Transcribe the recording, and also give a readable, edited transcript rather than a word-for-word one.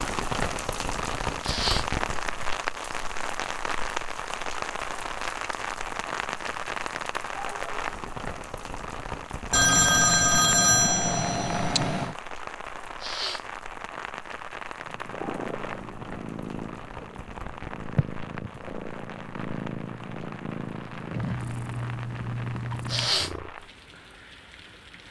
(no speech)